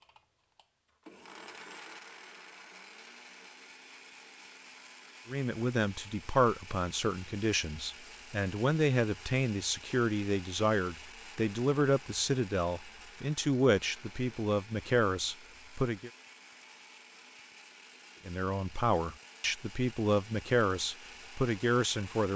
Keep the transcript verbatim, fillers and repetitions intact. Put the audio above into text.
agreement with them to depart upon certain conditions, and when they had obtained the security they desired, they delivered up the citadel, into which the people of Machaerus put a gift in their own power. The people of Machaerus put a garrison for their